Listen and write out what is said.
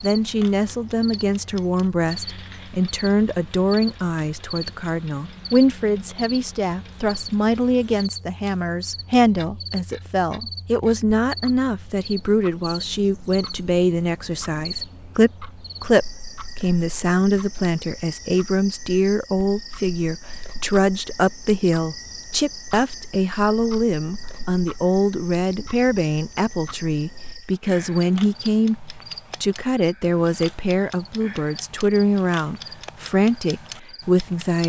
Then she nestled them against her warm breast, and turned adoring eyes toward the cardinal. Winfried's heavy staff thrust mightily against the hammer's handle as it fell. It was not enough that he brooded while she went to bathe and exercise. Clip, clip, came the sound of the planter as Abram's dear old figure trudged up the hill. Chip left a hollow limb on the old red pearmain apple tree, because when he came to cut it there was a pair of bluebirds twittering around, frantic with anxiety.